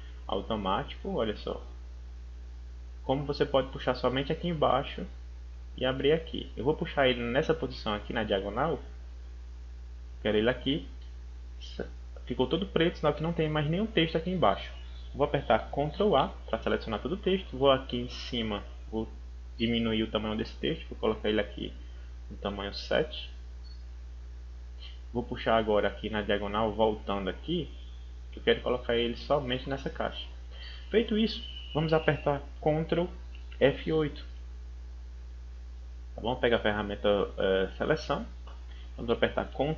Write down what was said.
automático, olha só. Como você pode puxar somente aqui embaixo e abrir aqui. Eu vou puxar ele nessa posição aqui na diagonal. Quero ele aqui. Ficou todo preto, sinal que não tem mais nenhum texto aqui embaixo. Vou apertar Ctrl A para selecionar todo o texto. Vou aqui em cima, vou diminuir o tamanho desse texto. Vou colocar ele aqui no tamanho 7. Vou puxar agora aqui na diagonal, voltando aqui. Eu quero colocar ele somente nessa caixa. Feito isso, vamos apertar Ctrl F8. Tá bom? Pega a ferramenta seleção. Vamos apertar Ctrl